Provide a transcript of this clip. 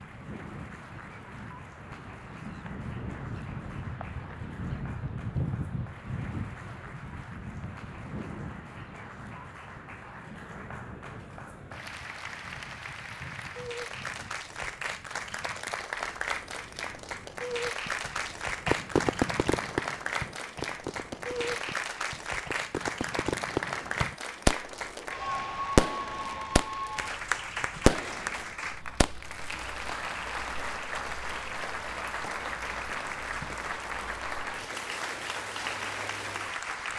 (no speech)